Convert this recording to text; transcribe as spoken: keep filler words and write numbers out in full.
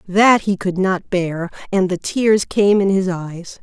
That he could not bear, and the tears came in his eyes.